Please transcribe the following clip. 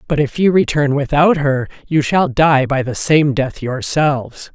But if you return without her, you shall die by the same death yourselves.